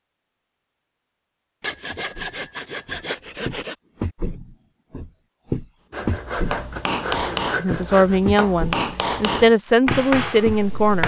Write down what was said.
Absorbing young ones, instead of sensibly sitting in corners.